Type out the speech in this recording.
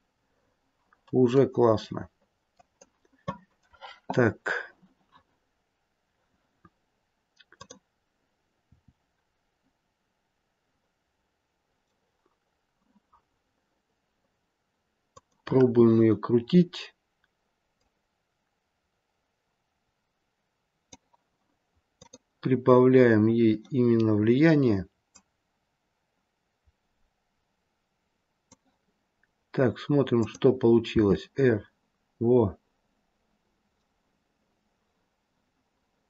Уже классно. Так. Пробуем ее крутить. Прибавляем ей именно влияние. Так, смотрим, что получилось. R. Во.